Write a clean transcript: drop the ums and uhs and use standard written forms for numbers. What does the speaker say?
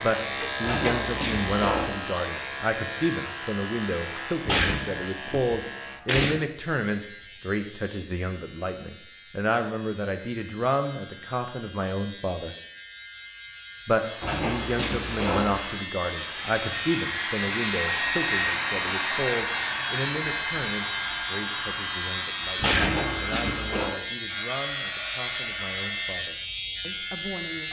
but these young fishermen went off to the garden. I could see them from the window, tilting that it was poles in a mimic tournament. Grief touches the young but lightly, and I remember that I beat a drum at the coffin of my own father. But these young fishermen went off to the garden. I could see them from the window, tilting that it was poles in a mimic tournament. Grief touches the young but lightly, and I remember that I beat a drum at the coffin of my own father. A warning.